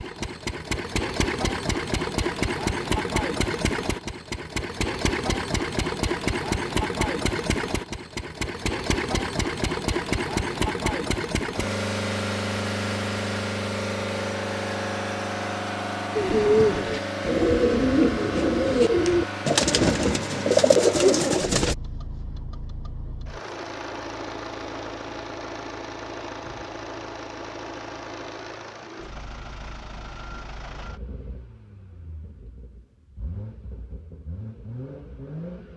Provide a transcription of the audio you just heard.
(no speech)